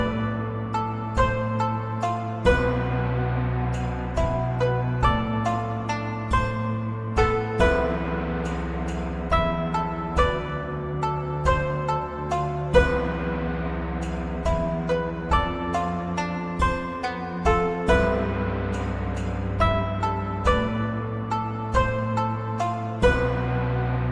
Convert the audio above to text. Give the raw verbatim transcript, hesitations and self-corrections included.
(no speech)